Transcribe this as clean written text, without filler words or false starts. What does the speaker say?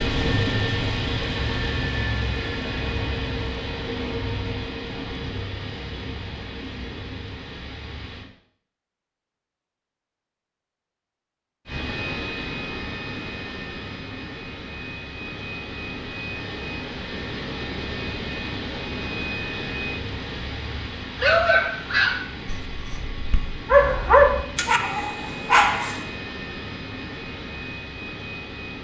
(no speech)